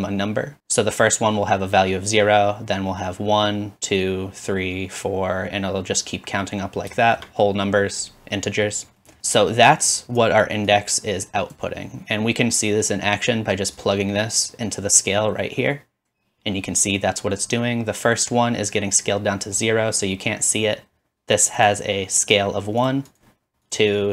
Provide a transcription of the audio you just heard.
a number. So the first one will have a value of 0, then we'll have 1, 2, 3, 4, and it'll just keep counting up like that, whole numbers, integers. So that's what our index is outputting. And we can see this in action by just plugging this into the scale right here. And you can see that's what it's doing. The first one is getting scaled down to 0, so you can't see it. This has a scale of 1, 2,